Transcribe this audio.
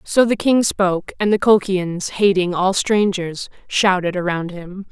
So the king spoke, and the Colchians, hating all strangers, shouted around him,